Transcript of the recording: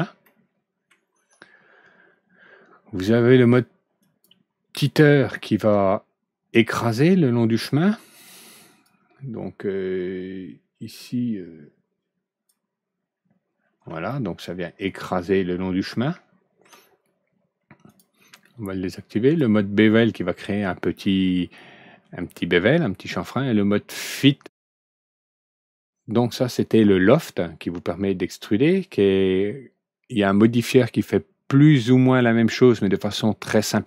Vous avez le mode titeur qui va écraser le long du chemin. Donc ici, voilà, donc ça vient écraser le long du chemin. On va le désactiver. Le mode bevel qui va créer un petit bevel, un petit chanfrein, et le mode fit. Donc ça, c'était le loft qui vous permet d'extruder. Il y a un modifieur qui fait plus ou moins la même chose, mais de façon très simple.